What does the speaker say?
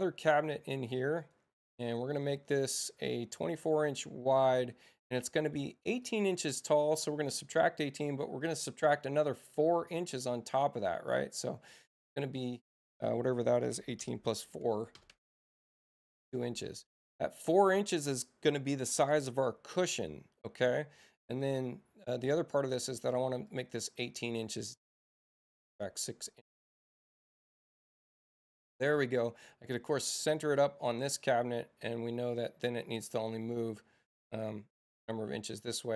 another cabinet in here, and we're going to make this a 24-inch wide, and it's going to be 18 inches tall. So we're going to subtract 18, but we're going to subtract another 4 inches on top of that, right? So it's going to be whatever that is, 18 plus 4, 2 inches. That 4 inches is going to be the size of our cushion, okay? And then the other part of this is that I want to make this 18 inches, back 6 inches. There we go. I could, of course, center it up on this cabinet, and we know that then it needs to only move a number of inches this way.